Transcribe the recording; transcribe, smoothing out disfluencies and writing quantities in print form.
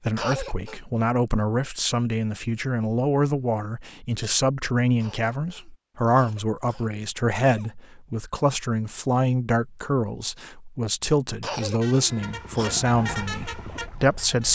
that an earthquake will not open a rift someday in the future and lower the water into subterranean caverns? Her arms were upraised. Her head, with clustering flying dark curls, was tilted as though listening for a sound from me. Depths had